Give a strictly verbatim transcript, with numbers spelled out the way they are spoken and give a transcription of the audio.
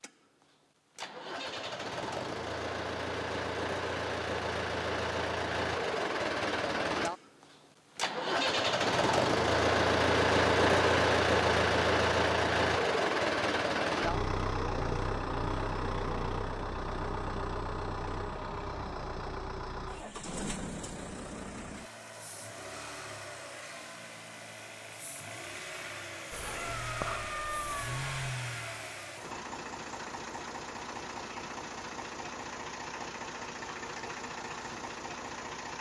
(no speech)